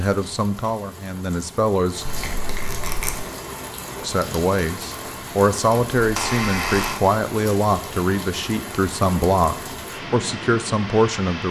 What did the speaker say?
head of some taller hand than his fellows set the ways, or a solitary seaman creep quietly aloft to reeve a sheet through some block, or secure some portion of the